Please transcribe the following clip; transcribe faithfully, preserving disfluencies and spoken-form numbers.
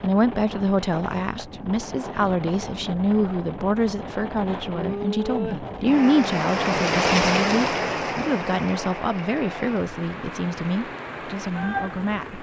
When I went back to the hotel, I asked Missus Allardyce if she knew who the boarders at Fir Cottage were, and she told me. "Dear me, child," she said discontentedly, "you have gotten yourself up very frivolously, it seems to me." Does a Montaugourmat